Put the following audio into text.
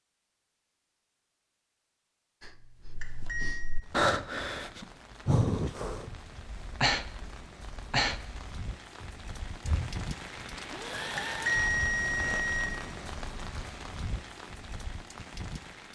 (no speech)